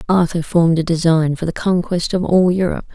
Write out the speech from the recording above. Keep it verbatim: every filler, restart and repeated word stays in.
Arthur formed a design for the conquest of all Europe.